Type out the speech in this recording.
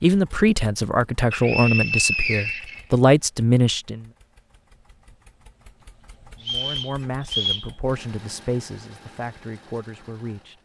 Even the pretense of architectural ornament disappeared. The lights diminished and more massive in proportion to the spaces as the factory quarters were reached.